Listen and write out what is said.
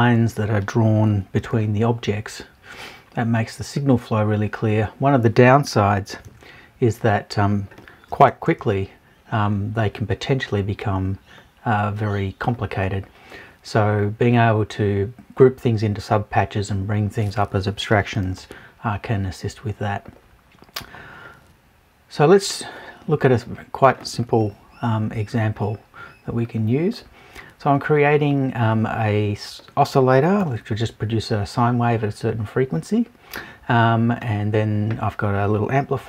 lines that are drawn between the objects. That makes the signal flow really clear. One of the downsides is that quite quickly they can potentially become very complicated. So being able to group things into sub-patches and bring things up as abstractions can assist with that. So let's look at a quite simple example that we can use. So I'm creating a oscillator which will just produce a sine wave at a certain frequency, and then I've got a little amplifier